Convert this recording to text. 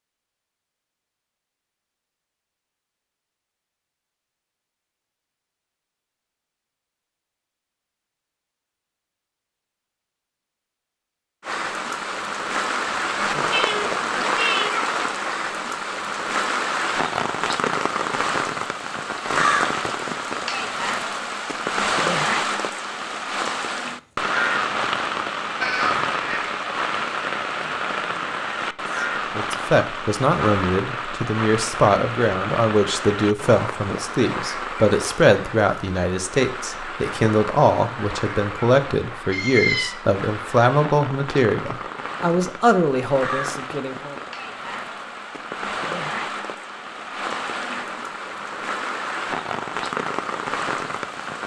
Its effect was not limited to the mere spot of ground on which the dew fell from its leaves, but it spread throughout the United States. It kindled all which had been collected for years of inflammable material. I was utterly hopeless of getting home.